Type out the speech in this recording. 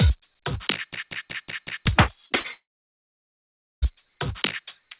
(no speech)